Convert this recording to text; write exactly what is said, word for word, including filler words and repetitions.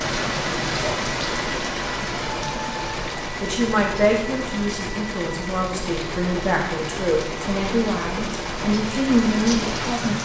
That you might beg him to use his influence and honesty to bring you back what is true. And every while, and if you knew the present